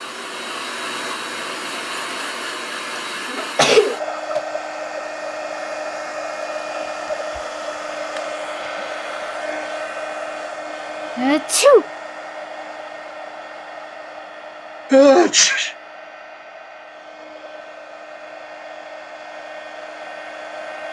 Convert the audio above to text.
Achoo!